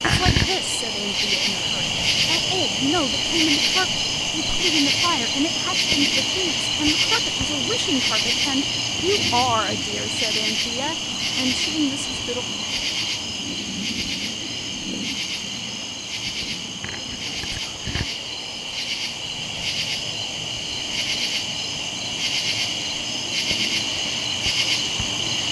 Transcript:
It's like this, said Anthea in a hurry. That egg, that came in the carpet. You put it in the fire, and it hatched into the phoenix, and the carpet was a wishing carpet, and... You are a dear, said Anthea, and she and Mrs. Biddle...